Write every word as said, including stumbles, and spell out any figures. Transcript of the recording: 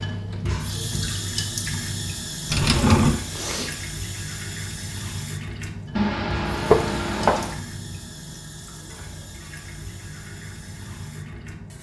(no speech)